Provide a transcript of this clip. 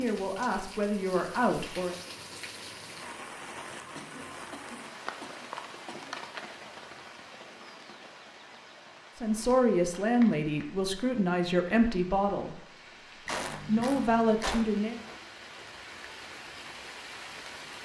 here will ask whether you are out or... Censorious landlady will scrutinize your empty bottle. No valetudinarian.